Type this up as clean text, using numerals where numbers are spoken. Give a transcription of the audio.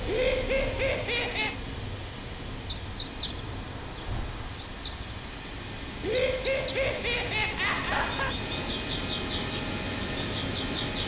(no speech)